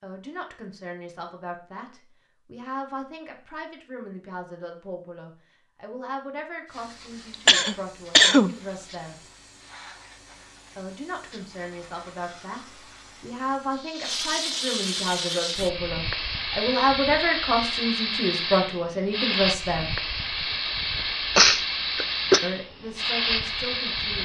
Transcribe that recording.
Oh, do not concern yourself about that. We have, I think, a private room in the Piazza del Popolo. I will have whatever costumes you choose brought to us and you can dress there. Oh, do not concern yourself about that. We have, I think, a private room in the Piazza del Popolo. I will have whatever costumes you choose brought to us and you can dress there. The struggle still continues.